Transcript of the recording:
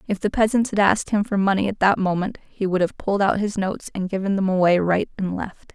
If the peasants had asked him for money at that moment, he would have pulled out his notes and given them away right and left.